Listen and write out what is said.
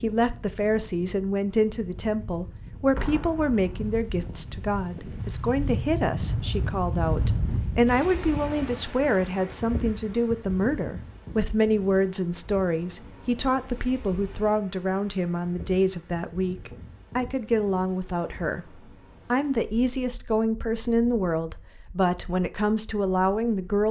He left the Pharisees and went into the temple, where people were making their gifts to God. "It's going to hit us," she called out, "and I would be willing to swear it had something to do with the murder." With many words and stories, he taught the people who thronged around him on the days of that week. I could get along without her. I'm the easiest going person in the world, but when it comes to allowing the girl